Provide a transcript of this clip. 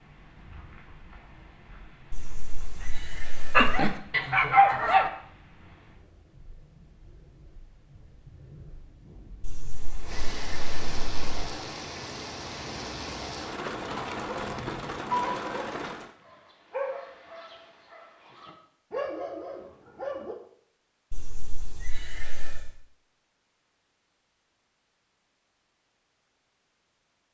(no speech)